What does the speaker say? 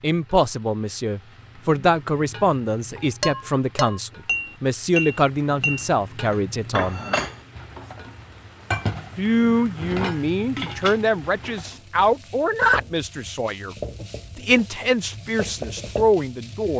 Impossible, monsieur, for that correspondence is kept from the council. Monsieur le Cardinal himself carried it on. Do you mean to turn them wretches out or not, Mr. Sawyer? The intense fierceness throwing the door